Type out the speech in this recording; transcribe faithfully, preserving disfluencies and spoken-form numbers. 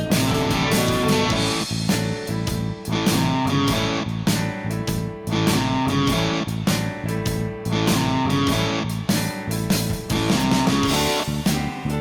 (no speech)